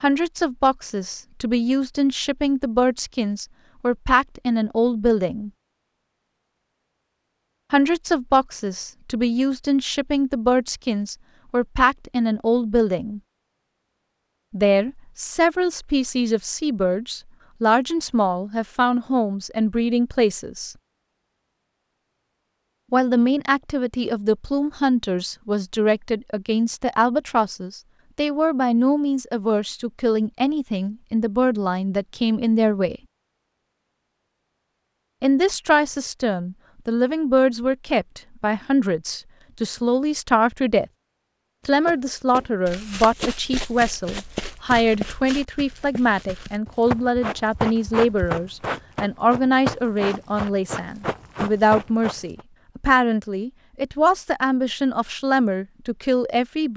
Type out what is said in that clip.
Hundreds of boxes to be used in shipping the bird skins were packed in an old building. Hundreds of boxes to be used in shipping the bird skins were packed in an old building. There, several species of seabirds, large and small, have found homes and breeding places. While the main activity of the plume hunters was directed against the albatrosses, they were by no means averse to killing anything in the bird line that came in their way. In this trisystern, the living birds were kept by hundreds to slowly starve to death. Clemmer the slaughterer bought a cheap vessel, hired 23 phlegmatic and cold-blooded Japanese laborers, and organized a raid on Laysan, without mercy. Apparently, it was the ambition of Schlemmer to kill every